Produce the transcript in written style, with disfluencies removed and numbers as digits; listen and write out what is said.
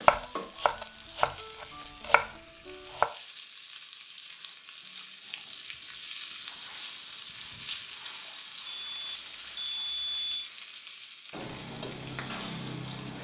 (no speech)